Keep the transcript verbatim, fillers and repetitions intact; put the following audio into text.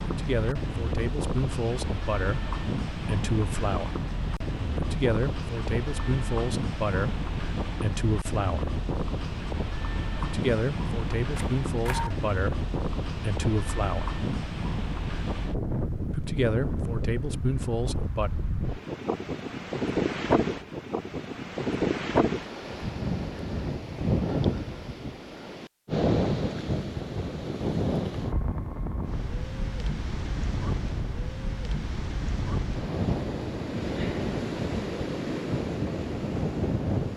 Put together four tablespoonfuls of butter and two of flour. Put together four tablespoonfuls of butter and two of flour. Put together four tablespoonfuls of butter and two of flour. Put together four tablespoonfuls of butter.